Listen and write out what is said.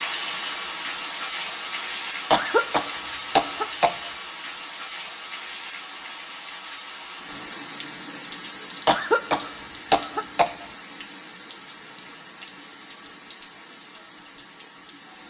(no speech)